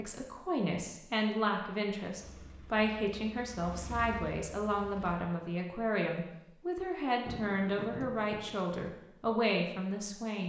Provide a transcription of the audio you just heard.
a coyness and lack of interest by hitching herself sideways along the bottom of the aquarium, with her head turned over her right shoulder away from the Swain.